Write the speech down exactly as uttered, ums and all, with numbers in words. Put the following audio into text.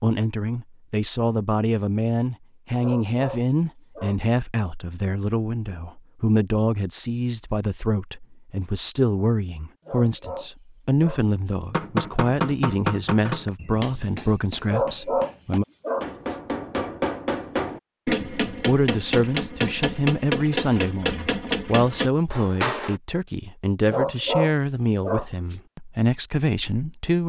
On entering, they saw the body of a man hanging half in and half out of their little window, whom the dog had seized by the throat and was still worrying. For instance, a Newfoundland dog was quietly eating his mess of broth and broken scraps when ordered the servant to shut him every Sunday morning. While so employed, a turkey endeavoured to share the meal with him. An excavation two